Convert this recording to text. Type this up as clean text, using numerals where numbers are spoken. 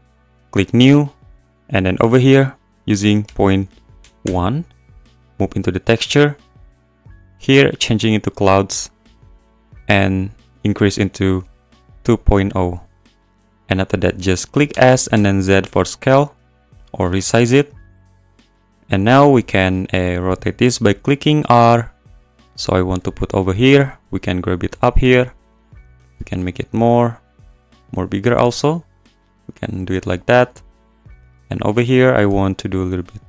click new, and then over here using point 1, move into the texture, here changing into clouds and increase into 2.0, and after that just click S and then Z for scale or resize it. And now we can rotate this by clicking R. So I want to put over here, we can grab it up here, we can make it more bigger also, we can do it like that. And over here I want to do a little bit